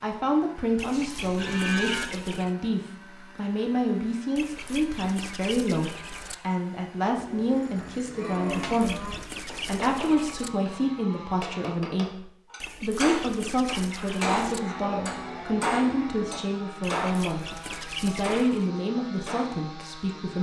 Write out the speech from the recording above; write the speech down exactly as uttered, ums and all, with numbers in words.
I found the print on his throne in the midst of the grandees. I made my obeisance three times very low, and at last kneeled and kissed the ground before him, and afterwards took my seat in the posture of an ape. The grief of the Sultan for the loss of his daughter confined him to his chamber for a whole month, desiring in the name of the Sultan to speak with him.